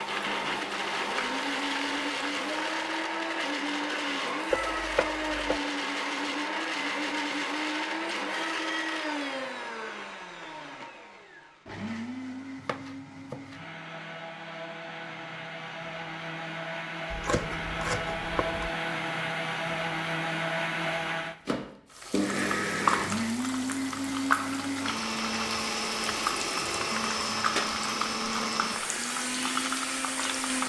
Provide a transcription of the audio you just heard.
(no speech)